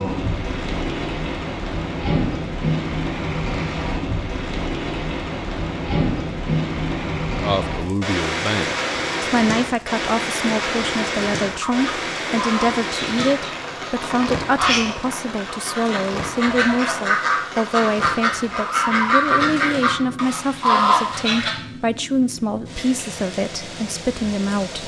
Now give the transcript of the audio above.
After Ruby obeyed. With my knife I cut off a small portion of the leather trunk and endeavored to eat it, but found it utterly impossible to swallow a single morsel, although I fancied that some little alleviation of my suffering was obtained by chewing small pieces of it and spitting them out.